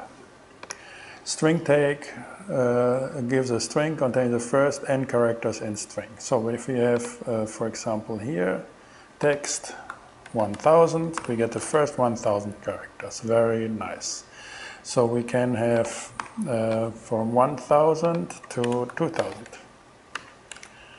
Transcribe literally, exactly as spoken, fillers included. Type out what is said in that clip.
String tag uh, gives a string containing the first n characters in string. So if we have, uh, for example, here text one thousand, we get the first one thousand characters. Very nice. So we can have uh, from one thousand to two thousand.